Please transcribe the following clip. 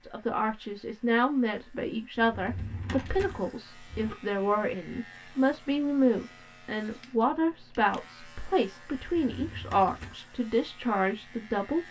of the arches is now met by each other, the pinnacles, if there were any, must be removed, and water spouts placed between each arch to discharge the double